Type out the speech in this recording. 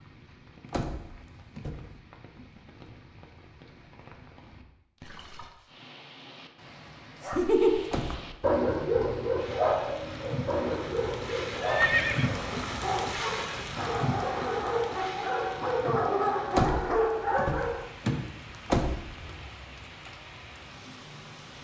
(no speech)